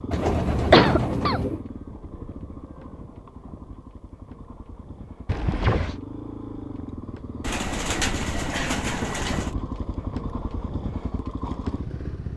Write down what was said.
(no speech)